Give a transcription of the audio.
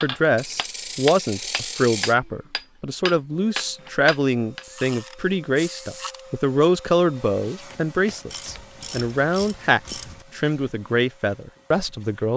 Her dress wasn't a frilled wrapper, but a sort of loose traveling thing of pretty gray stuff, with a rose-colored bow and bracelets, and a round hat trimmed with a gray feather. The rest of the girl